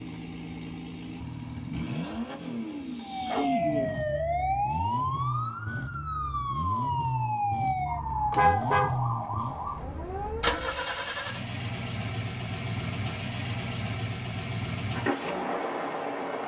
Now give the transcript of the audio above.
(no speech)